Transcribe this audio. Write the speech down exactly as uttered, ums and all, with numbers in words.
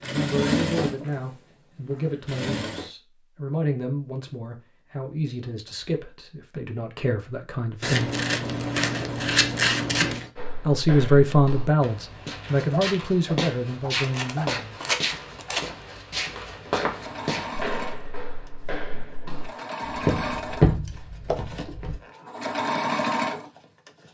Now we're in the middle of it now, and we'll give it to my readers, reminding them once more how easy it is to skip it if they do not care for that kind of thing. Elsie was very fond of ballads, and I could hardly please her better than by bringing a new one.